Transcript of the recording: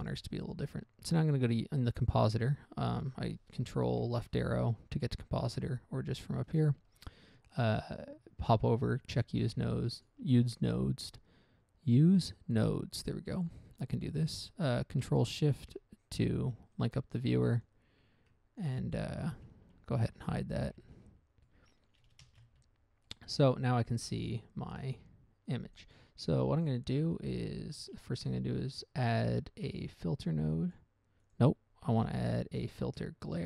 counters to be a little different. So now I'm going to go to in the compositor. I control left arrow to get to compositor, or just from up here. Pop over, check use nodes. Use nodes. There we go. I can do this. Control shift to link up the viewer, and go ahead and hide that. So now I can see my image. So what I'm going to do is, first thing I'm going to do is add a filter node. Nope, I want to add a filter glare.